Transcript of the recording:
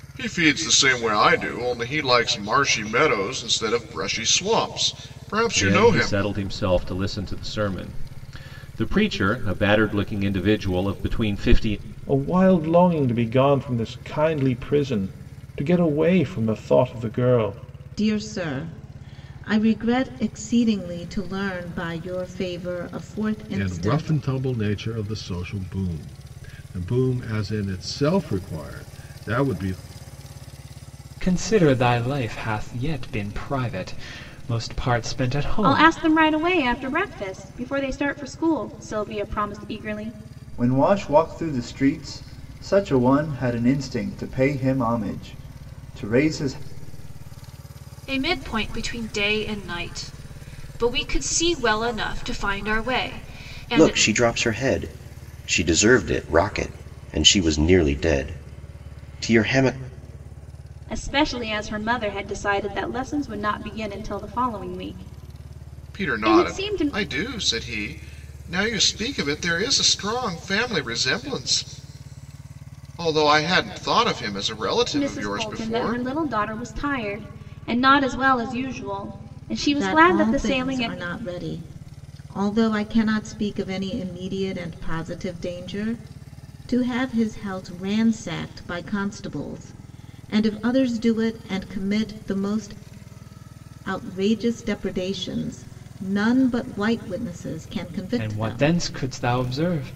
He feeds the same way I do, only he likes marshy meadows instead of brushy swamps. Perhaps you know him. He settled himself to listen to the sermon. The preacher, a battered-looking individual of between 50... A wild longing to be gone from this kindly prison, to get away from the thought of the girl. Dear sir, I regret exceedingly to learn by your favor a fourth instance... And rough and tumble nature of the social boom. The boom as in itself required, that would be... Consider thy life hath yet been private, most part spent at home. I'll ask them right away after breakfast, before they start for school, Sylvia promised eagerly. When Wash walked through the streets, such a one had an instinct to pay him homage, to raise his... A midpoint between day and night, but we could see well enough to find our way. And look, she drops her head. She deserved it, Rocket, and she was nearly dead. To your hammock... Especially as her mother had decided that lessons would not begin until the following week. Peter nodded. I do, said he. Now you speak of it, there is a strong family resemblance. Although I hadn't thought of him as a relative of yours before. That her little daughter was tired, and not as well as usual, and she was glad that the sailing are not ready. Although I cannot speak of any immediate and positive danger, to have his house ransacked by constables, and if others do it and commit the most outrageous depredations, none but white witnesses can convict them. And what thence couldst thou observe?